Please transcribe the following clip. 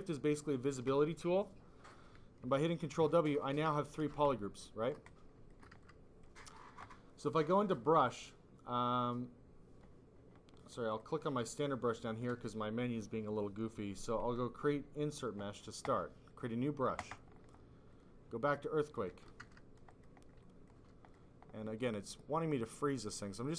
is basically a visibility tool. And by hitting Control W, I now have 3 polygroups, right? So if I go into brush, sorry, I'll click on my standard brush down here because my menu is being a little goofy. So I'll go create insert mesh to start. Create a new brush. Go back to earthquake. And again, it's wanting me to freeze this thing. So I'm just